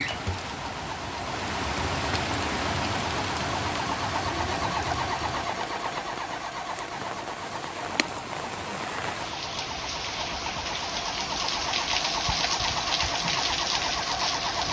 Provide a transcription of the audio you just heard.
(no speech)